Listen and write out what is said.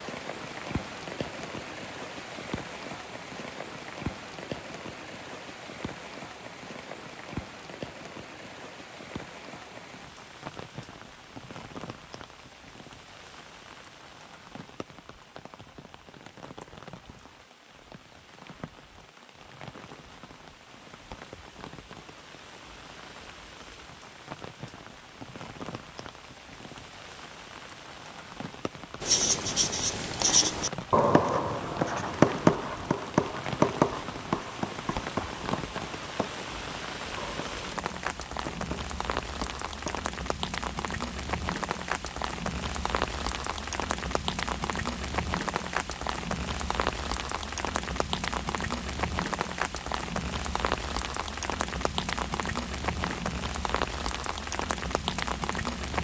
(no speech)